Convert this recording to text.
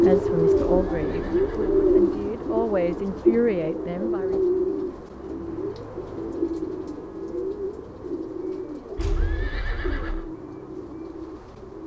As for Mr. Aubrey, you could and did always infuriate them by